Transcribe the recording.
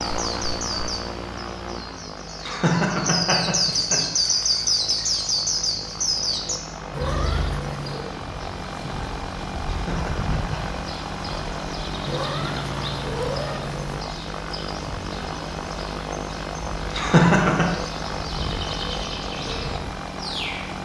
(no speech)